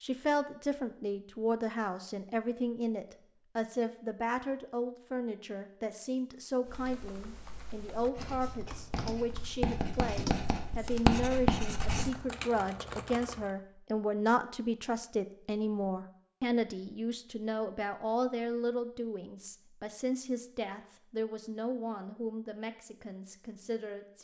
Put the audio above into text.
She felt differently toward the house and everything in it, as if the battered old furniture that seemed so kindly, and the old carpets on which she had played, had been nourishing a secret grudge against her and were not to be trusted any more. Kennedy used to know about all their little doings, but since his death there was no one whom the Mexicans considered